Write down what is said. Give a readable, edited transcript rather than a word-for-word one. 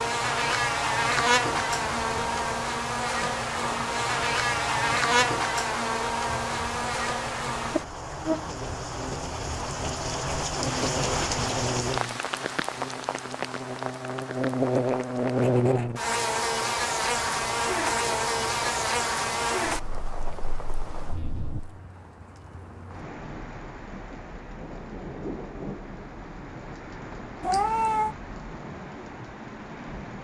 (no speech)